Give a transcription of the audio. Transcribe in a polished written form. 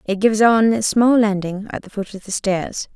It gives on a small landing at the foot of the stairs.